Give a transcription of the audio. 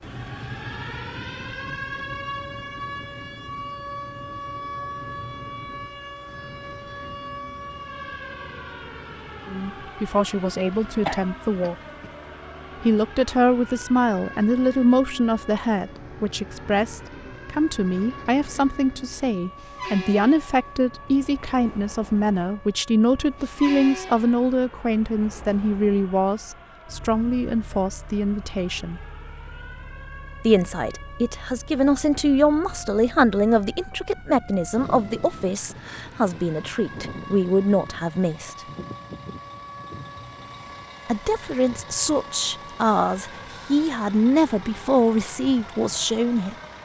Before she was able to attempt the walk. He looked at her with a smile and a little motion of the head, which expressed, "Come to me, I have something to say," and the unaffected, easy kindness of manner which denoted the feelings of an older acquaintance than he really was, strongly enforced the invitation. "The insight it has given us into your masterly handling of the intricate mechanism of the office has been a treat we would not have missed. A deference such as he had never before received was shown him,